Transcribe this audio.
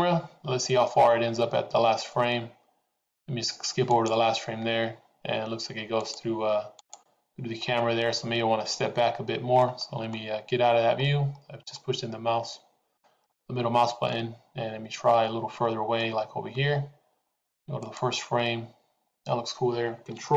Let's see how far it ends up at the last frame. Let me skip over to the last frame there, and it looks like it goes through the camera there, so maybe I want to step back a bit more. So let me get out of that view. I've just pushed in the middle mouse button, and let me try a little further away, like over here. Go to the first frame. That looks cool there. Control